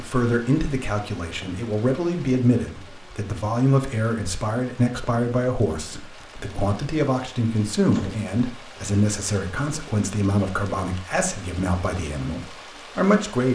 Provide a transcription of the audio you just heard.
further into the calculation, it will readily be admitted that the volume of air inspired and expired by a horse, the quantity of oxygen consumed, and, as a necessary consequence, the amount of carbonic acid given out by the animal, are much greater